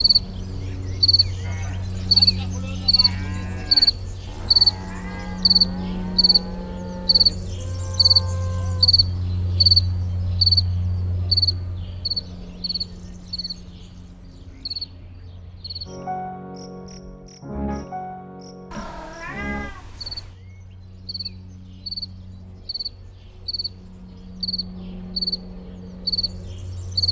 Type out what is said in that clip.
(no speech)